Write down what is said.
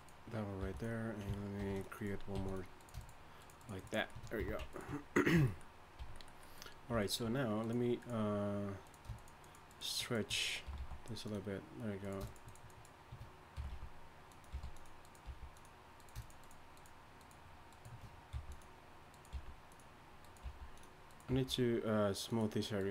that one right there, and let me create one more like that. There you go. Alright, so now let me stretch this a little bit. There you go. I need to smooth this area.